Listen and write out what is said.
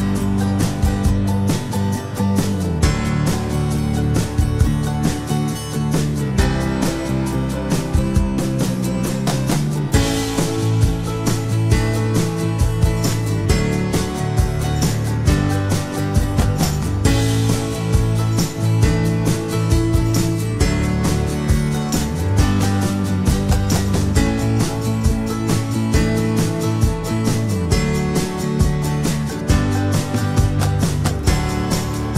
(no speech)